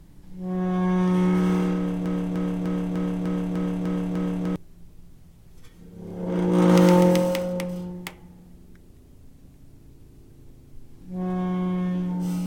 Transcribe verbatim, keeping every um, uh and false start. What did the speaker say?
(no speech)